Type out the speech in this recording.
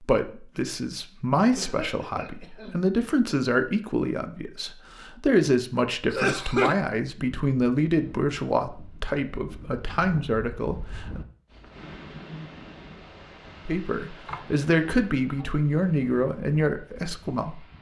But this is my special hobby, and the differences are equally obvious. There is as much difference to my eyes between the leaded bourgeois type of a Times article paper as there could be between your Negro and your Eskimo.